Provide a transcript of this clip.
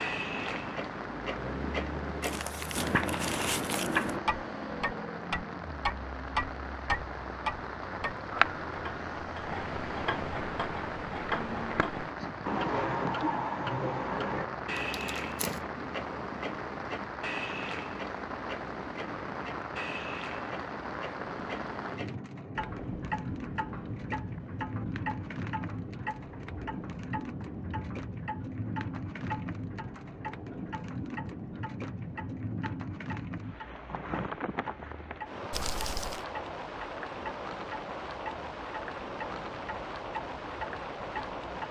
(no speech)